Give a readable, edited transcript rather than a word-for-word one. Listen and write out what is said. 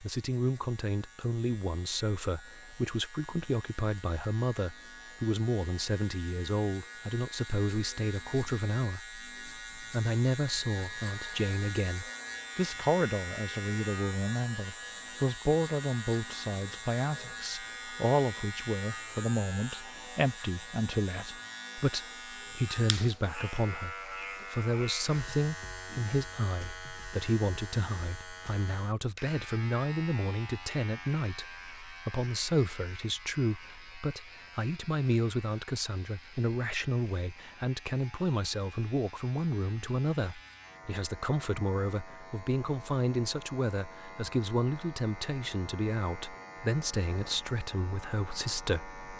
The sitting room contained only one sofa, which was frequently occupied by her mother, who was more than 70 years old. I do not suppose we stayed a quarter of an hour, and I never saw Aunt Jane again. This corridor, as the reader will remember, was bordered on both sides by attics, all of which were, for the moment, empty and to let. But he turned his back upon her, for there was something in his eye that he wanted to hide. I'm now out of bed from 9 in the morning to 10 at night, upon the sofa, it is true, but I eat my meals with Aunt Cassandra in a rational way, and can employ myself and walk from one room to another. He has the comfort, moreover, of being confined in such weather as gives one little temptation to be out, then staying at Streatham with her sister,